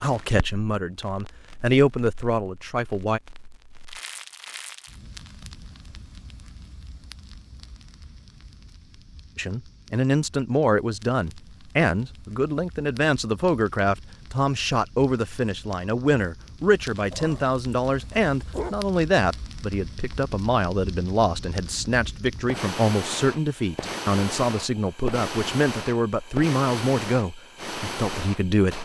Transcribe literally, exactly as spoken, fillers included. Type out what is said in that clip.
"I'll catch him," muttered Tom, and he opened the throttle a trifle wide. In an instant more it was done, and, a good length in advance of the Foger craft, Tom shot over the finish line, a winner, richer by ten thousand dollars, and, not only that, but he had picked up a mile that had been lost and had snatched victory from almost certain defeat. Down and saw the signal put up, which meant that there were but three miles more to go. He felt that he could do it.